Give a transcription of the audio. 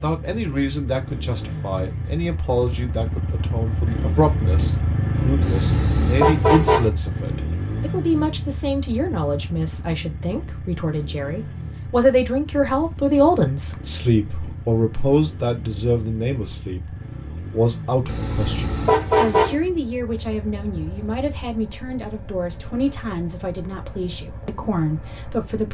any reason that could justify it, any apology that could atone for the abruptness, the crudeness, nay, the insolence of it. It will be much the same to your knowledge, miss, I should think, retorted Jerry, whether they drink your health or the old un's. Sleep, or repose that deserved the name of sleep, was out of the question. As during the year which I have known you, you might have had me turned out of doors 20 times if I did not please you, corn, but for the